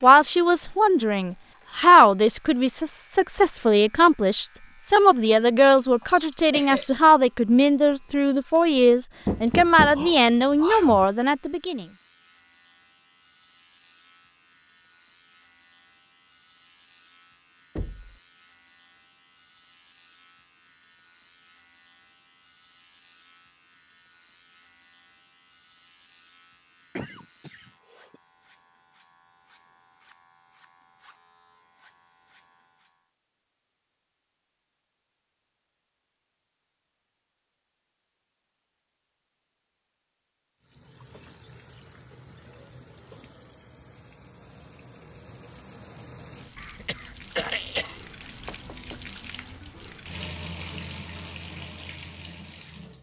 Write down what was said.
While she was wondering how this could be successfully accomplished, some of the other girls were cogitating as to how they could meander through the 4 years and come out at the end knowing no more than at the beginning.